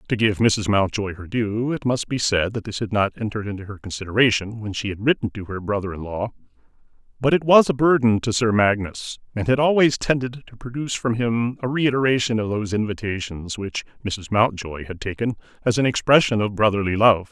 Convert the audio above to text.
To give Mrs. Mountjoy her due, it must be said that this had not entered into her consideration when she had written to her brother-in-law. But it was a burden to Sir Magnus, and had always tended to produce from him a reiteration of those invitations which Mrs. Mountjoy had taken as an expression of brotherly love.